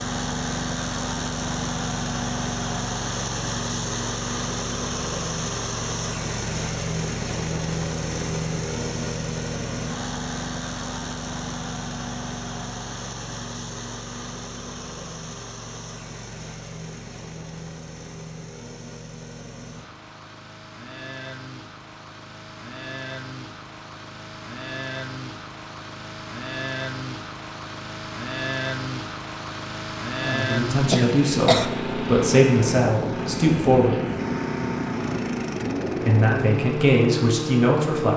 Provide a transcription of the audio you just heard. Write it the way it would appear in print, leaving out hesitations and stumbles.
Touching to do so, but saving the saddle, stoop forward. In that vacant gaze which denotes reflection,